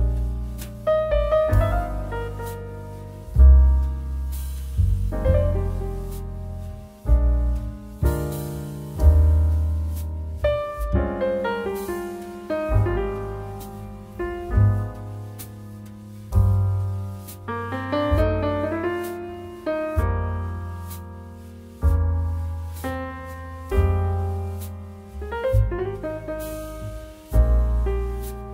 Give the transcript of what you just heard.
(no speech)